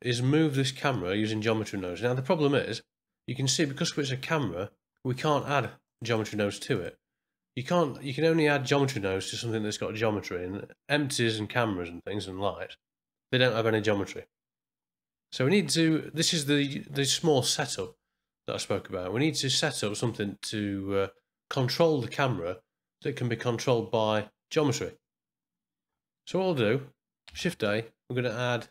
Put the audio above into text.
is move this camera using geometry nodes. Now the problem is, you can see because it's a camera, we can't add geometry nodes to it. You can only add geometry nodes to something that's got geometry, and empties and cameras and things and light, they don't have any geometry. So we need to, this is the small setup that I spoke about. We need to set up something to control the camera that can be controlled by geometry. So what we'll do, Shift A, we're going to add